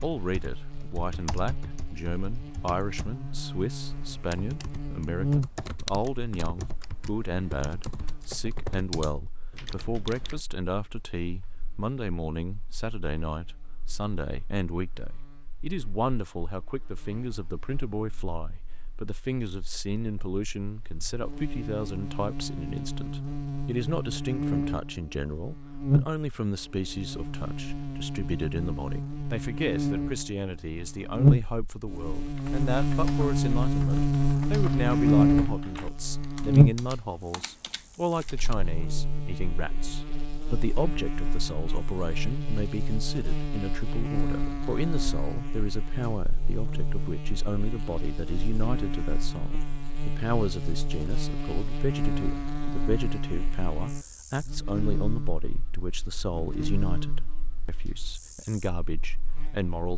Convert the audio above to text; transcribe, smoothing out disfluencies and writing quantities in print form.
All read it, white and black, German, Irishman, Swiss, Spaniard, American, old and young, good and bad, sick and well, before breakfast and after tea, Monday morning, Saturday night, Sunday and weekday. It is wonderful how quick the fingers of the printer boy fly, but the fingers of sin and pollution can set up 50,000 types in an instant. It is not distinct from touch in general, but only from the species of touch distributed in the body. They forget that Christianity is the only hope for the world, and that, but for its enlightenment, they would now be like the Hottentots, living in mud hovels, or like the Chinese, eating rats. But the object of the soul's operation may be considered in a triple order, for in the soul there is a power, the object of which is only the body that is united to that soul. The powers of this genus are called vegetative. The vegetative power acts only on the body to which the soul is united. Refuse and garbage and moral